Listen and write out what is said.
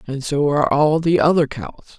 And so are all the other cows.